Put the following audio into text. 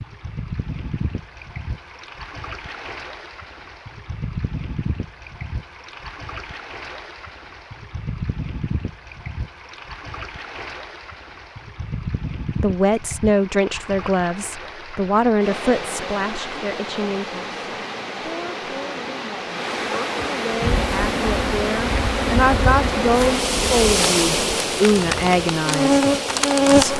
The wet snow drenched their gloves. The water underfoot splashed their itching ankles. And I've got to go hold you, Una agonized.